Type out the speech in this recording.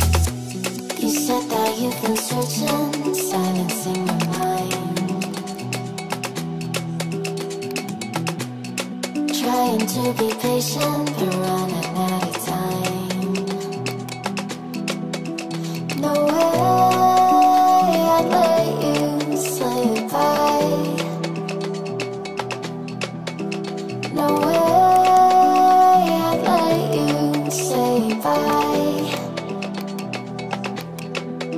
You said that you've been searching, silencing your mind, trying to be patient, but running out of time. No way I'd let you say goodbye. No way I'd let you say bye.